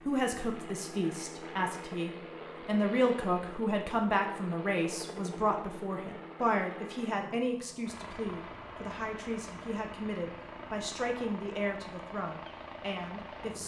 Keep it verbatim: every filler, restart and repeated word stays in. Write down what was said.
"Who has cooked this feast?" asked he, and the real cook, who had come back from the race, was brought before him. Inquired if he had any excuse to plead for the high treason he had committed by striking the heir to the throne, and, if